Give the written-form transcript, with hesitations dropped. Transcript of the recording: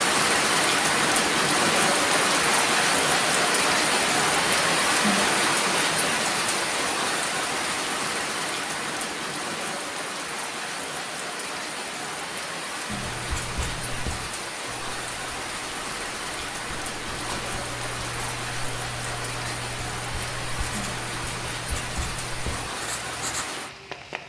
(no speech)